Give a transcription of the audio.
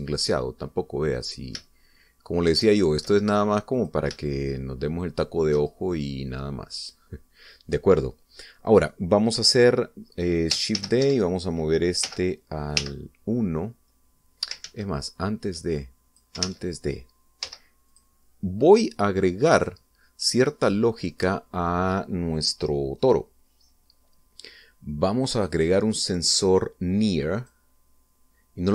glaseado, tampoco, vea, si, como le decía yo, esto es nada más como para que nos demos el taco de ojo y nada más. De acuerdo. Ahora, vamos a hacer Shift D y vamos a mover este al 1. Es más, antes de, voy a agregar cierta lógica a nuestro toro. Vamos a agregar un sensor near.